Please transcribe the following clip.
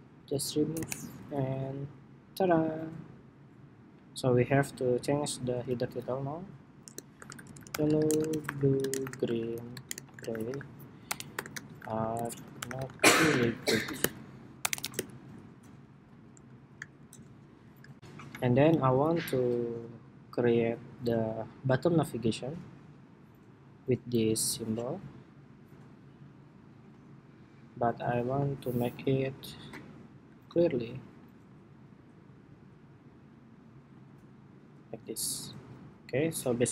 just remove, and ta-da! So we have to change the header title now. Yellow, blue, green, gray are not really good. And then I want to create the bottom navigation with this symbol, but I want to make it clearly like this. Okay, so basically